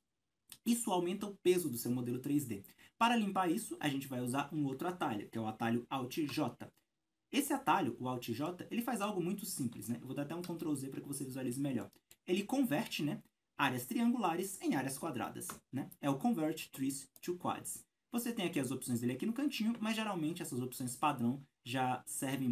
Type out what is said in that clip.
Isso aumenta o peso do seu modelo 3D. Para limpar isso, a gente vai usar um outro atalho, que é o atalho Alt-J. Esse atalho, o Alt-J, ele faz algo muito simples, né? Eu vou dar até um Ctrl Z para que você visualize melhor. Ele converte, né, áreas triangulares em áreas quadradas, né? É o Convert Trees to Quads. Você tem aqui as opções dele aqui no cantinho, mas geralmente essas opções padrão já servem